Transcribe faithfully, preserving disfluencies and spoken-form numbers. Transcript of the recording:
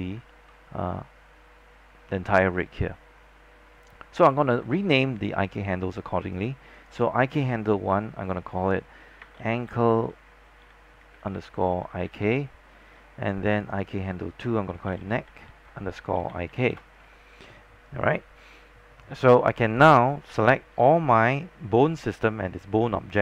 the, uh, the entire rig here. So I'm going to rename the I K handles accordingly. So I K handle one, I'm going to call it ankle underscore I K, and then I K handle two, I'm going to call it neck underscore I K. Alright, so I can now select all my bone system and its bone object